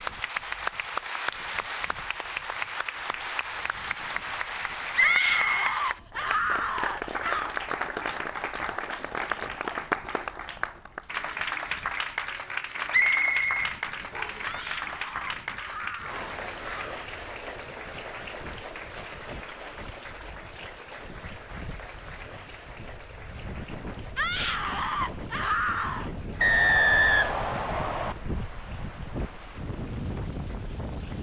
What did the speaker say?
(no speech)